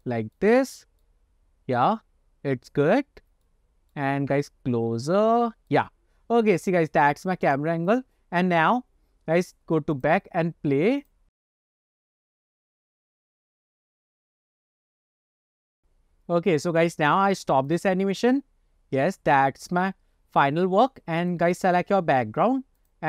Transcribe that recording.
like this. Yeah, it's good. And guys, closer. Yeah. Okay, see guys, that's my camera angle. And now guys, go to back and play. Okay, so guys, now I stop this animation. Yes, that's my final work. And guys, select your background